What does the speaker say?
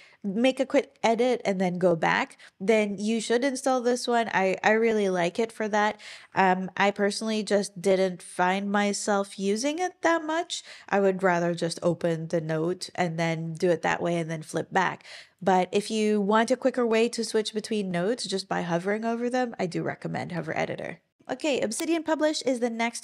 make a quick edit and then go back, then you should install this one. I really like it for that. I personally just didn't find myself using it that much. I would rather just open the note and then do it that way and then flip back. But if you want a quicker way to switch between notes just by hovering over them, I do recommend Hover Editor. Okay, Obsidian Publish is the next